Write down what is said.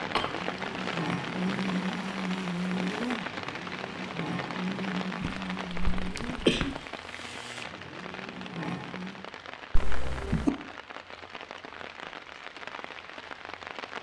(no speech)